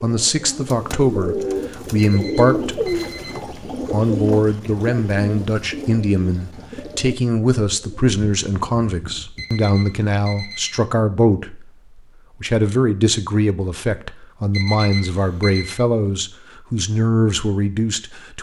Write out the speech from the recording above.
On the 6th of October, we embarked on board the Rembang Dutch Indiaman, taking with us the prisoners and convicts. Down the canal struck our boat, which had a very disagreeable effect on the minds of our brave fellows, whose nerves were reduced to